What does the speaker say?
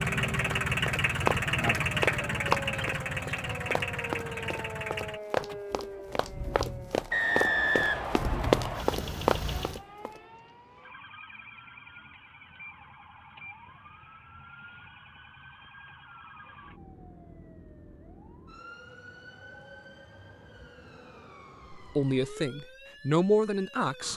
Only a thing, no more than an axe,